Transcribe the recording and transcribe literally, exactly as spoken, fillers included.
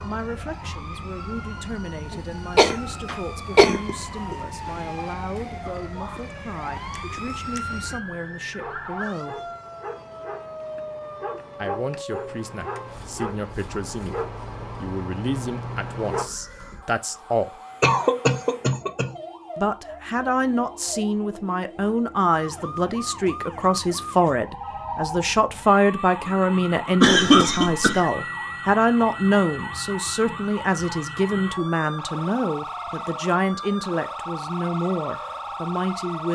My reflections were rudely terminated, and my sinister thoughts given new stimulus by a loud, though muffled cry, which reached me from somewhere in the ship below. I want your prisoner, Signor Petrosini. You will release him at once. That's all. But had I not seen with my own eyes the bloody streak across his forehead, as the shot fired by Carmina entered his high skull? Had I not known, so certainly as it is given to man to know, that the giant intellect was no more, the mighty will